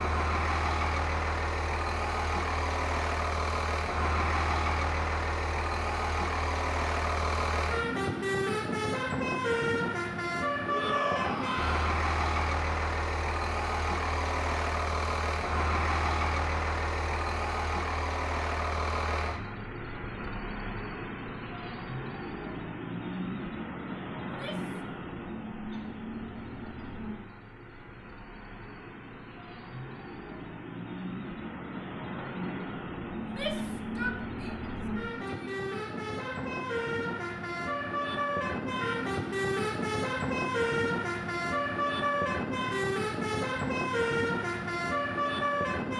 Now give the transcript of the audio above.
(no speech)